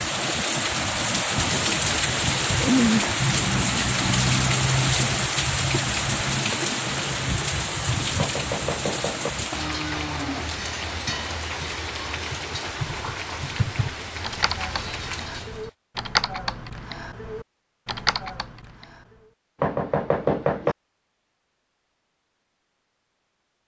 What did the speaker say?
(no speech)